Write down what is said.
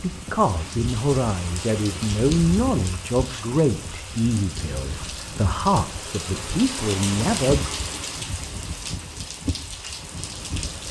because in her eyes there is no knowledge of great evil. The hearts of the people never...